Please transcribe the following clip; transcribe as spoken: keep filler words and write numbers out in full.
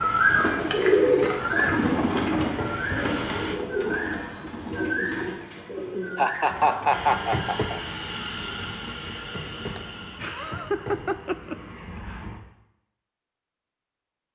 (no speech)